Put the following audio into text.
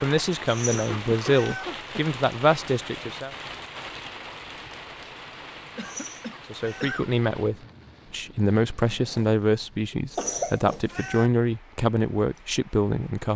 From this has come the name Brazil, given to that vast district of South so frequently met with. In the most precious and diverse species, adapted for joinery, cabinet work, shipbuilding and